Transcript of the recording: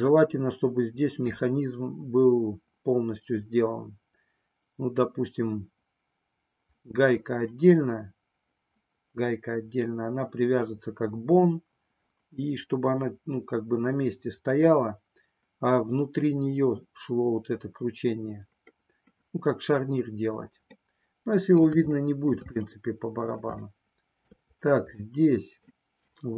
Желательно, чтобы здесь механизм был полностью сделан. Ну, допустим, гайка отдельная, она привяжется как бон, и чтобы она, ну, как бы на месте стояла, а внутри нее шло вот это кручение. Ну, как шарнир делать. Но если его видно не будет, в принципе, по барабану. Так, здесь